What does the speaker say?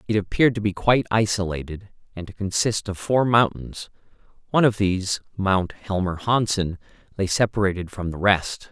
It appeared to be quite isolated and to consist of 4 mountains. One of these, Mount Helmer Hansen, lay separated from the rest.